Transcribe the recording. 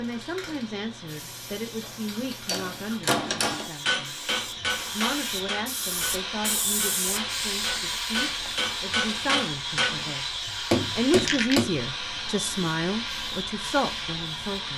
When they sometimes answered that it would seem weak to knock under it, Monica would ask them if they thought it needed more strength to speak or to be silent and converse, and which was easier, to smile or to sulk when insulted.